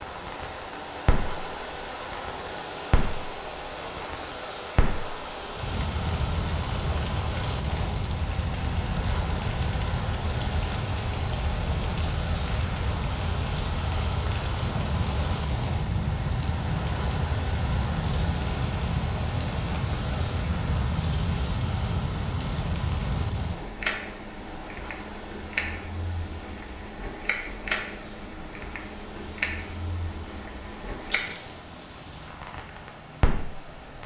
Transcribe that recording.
(no speech)